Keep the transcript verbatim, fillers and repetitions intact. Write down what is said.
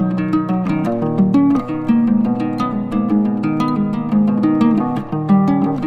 (no speech)